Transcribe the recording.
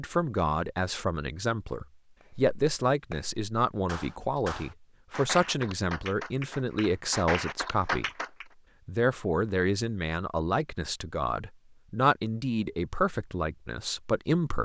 from God as from an exemplar. Yet this likeness is not one of equality, for such an exemplar infinitely excels its copy. Therefore there is in man a likeness to God, not indeed a perfect likeness, but imperfect.